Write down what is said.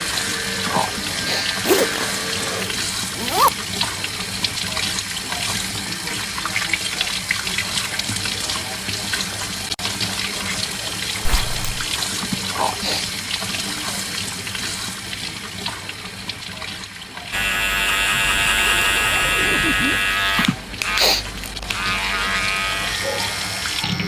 (no speech)